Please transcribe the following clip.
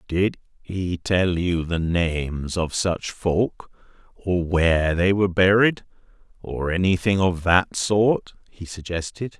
Did he tell you the names of such folk, or where they were buried, or anything of that sort?" he suggested.